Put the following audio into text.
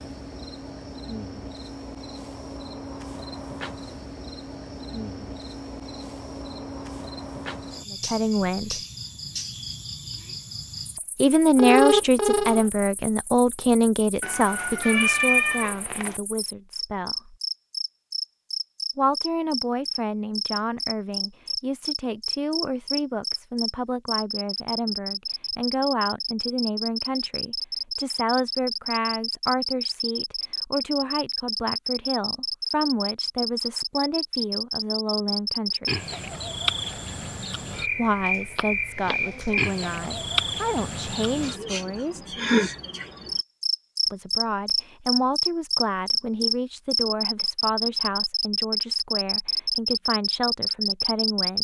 Cutting wind. Even the narrow streets of Edinburgh and the old Canongate itself became historic ground under the wizard's spell. Walter and a boyfriend named John Irving used to take 2 or 3 books from the public library of Edinburgh and go out into the neighboring country, to Salisbury Crags, Arthur's Seat, or to a height called Blackford Hill, from which there was a splendid view of the lowland country. "Why," said Scott with twinkling eyes, "I don't change stories." Was abroad, and Walter was glad when he reached the door of his father's house in George's Square and could find shelter from the cutting wind.